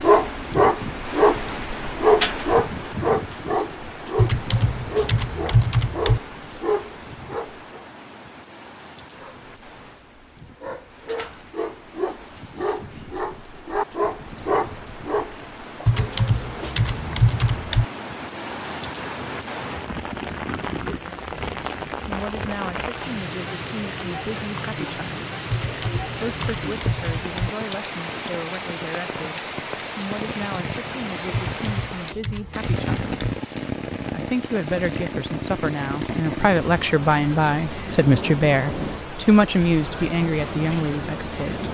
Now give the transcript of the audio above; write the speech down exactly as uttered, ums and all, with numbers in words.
What is now a kitchen is a, a busy puppy shop. Those quick wits of hers would enjoy lessons if they were rightly directed. And what is now a kitchen is a, a busy happy shop. "I think you had better get her some supper now, and a private lecture by and by," said Mister Bear, too much amused to be angry at the young lady's exploit.